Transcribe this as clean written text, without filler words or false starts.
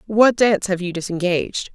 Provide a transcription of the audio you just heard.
What dance have you disengaged?